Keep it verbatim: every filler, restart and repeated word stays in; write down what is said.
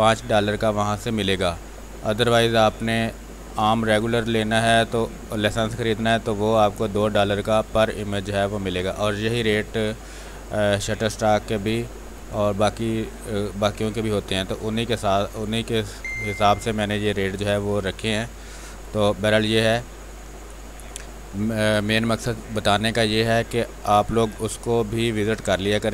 पाँच डॉलर का वहाँ से मिलेगा। अदरवाइज़ आपने आम रेगुलर लेना है तो लाइसेंस ख़रीदना है तो वो आपको दो डॉलर का पर इमेज है वो मिलेगा। और यही रेट शटरस्टॉक के भी और बाकी बाकियों के भी होते हैं, तो उन्हीं के साथ उन्हीं के हिसाब से मैंने ये रेट जो है वो रखे हैं। तो बहरहाल ये है, मेन मकसद बताने का ये है कि आप लोग उसको भी विज़िट कर लिया करें।